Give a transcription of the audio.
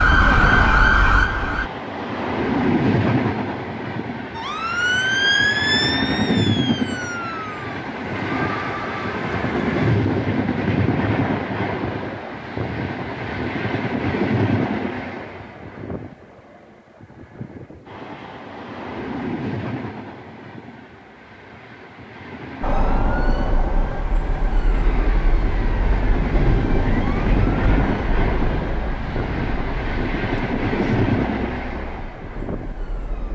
(no speech)